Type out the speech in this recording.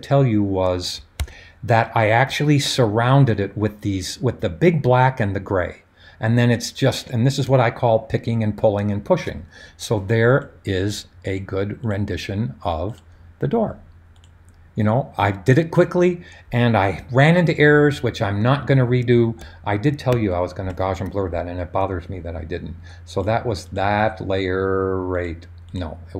tell you was that I actually surrounded it with the big black and the gray. And then it's just, and this is what I call picking and pulling and pushing. So there is a good rendition of the door. You know, I did it quickly and I ran into errors, which I'm not going to redo. I did tell you I was going to Gaussian blur that, and it bothers me that I didn't. So that was that layer right. No, it